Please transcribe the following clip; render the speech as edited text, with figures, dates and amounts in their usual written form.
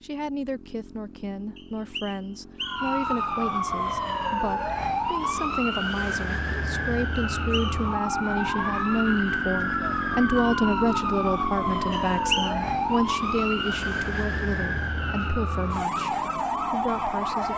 She had neither kith nor kin, nor friends, nor even acquaintances, but, being something of a miser, scraped and screwed to amass money she had no need for, and dwelt in a wretched little apartment in a back slum, whence she daily issued to work little and pilfer much. She brought parcels of